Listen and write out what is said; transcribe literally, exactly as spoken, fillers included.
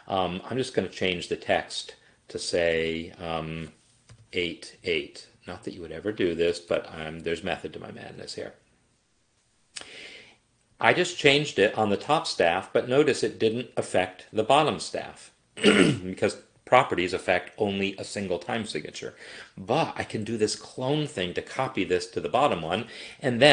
Um, I'm just going to change the text to say um, eight, eight. Not that you would ever do this, but um, there's method to my madness here. I just changed it on the top staff, but notice it didn't affect the bottom staff because properties affect only a single time signature. But I can do this clone thing to copy this to the bottom one, and then